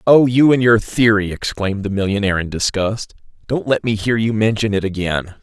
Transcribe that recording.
"Oh, you and your theory," exclaimed the millionaire in disgust. "Don't let me hear you mention it again."